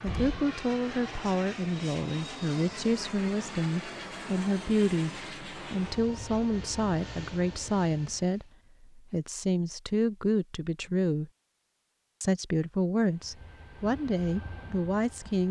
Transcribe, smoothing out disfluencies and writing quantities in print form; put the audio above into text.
The Bubu told of her power and glory, her riches, her wisdom, and her beauty, until Solomon sighed a great sigh and said, "It seems too good to be true." Such beautiful words. One day, the wise king